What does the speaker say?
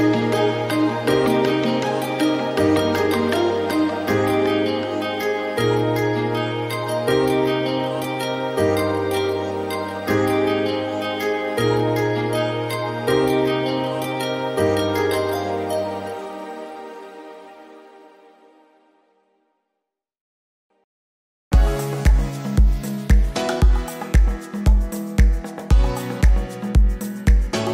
(no speech)